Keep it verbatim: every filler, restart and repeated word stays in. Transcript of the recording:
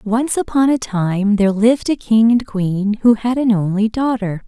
Once upon a time there lived a king and queen who had an only daughter.